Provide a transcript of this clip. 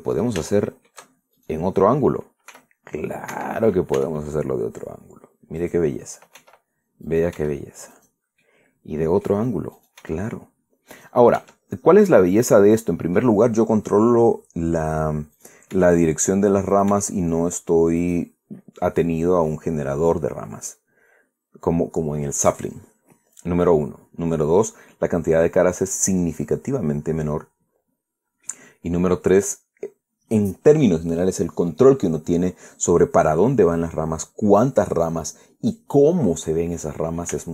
podemos hacer en otro ángulo. Claro que podemos hacerlo de otro ángulo. Mire qué belleza. Vea qué belleza. Y de otro ángulo, claro. Ahora, ¿cuál es la belleza de esto? En primer lugar, yo controlo la dirección de las ramas y no estoy atenido a un generador de ramas, como en el sapling. Número 1. Número 2, la cantidad de caras es significativamente menor. Y número 3, en términos generales, el control que uno tiene sobre para dónde van las ramas, cuántas ramas y cómo se ven esas ramas es